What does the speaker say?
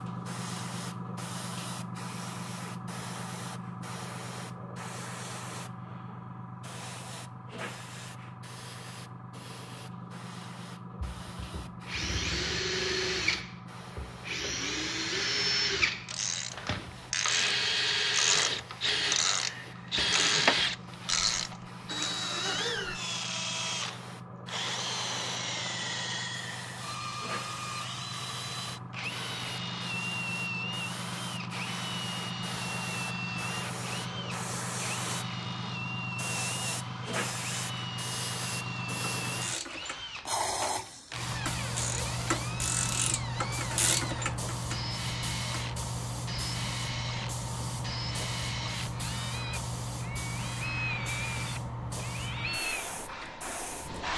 (no speech)